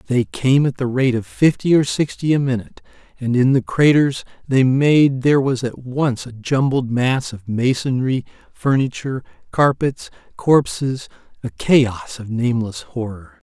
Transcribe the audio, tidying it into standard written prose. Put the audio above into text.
They came at the rate of 50 or 60 a minute, and in the craters they made there was at once a jumbled mass of masonry, furniture, carpets, corpses, a chaos of nameless horror.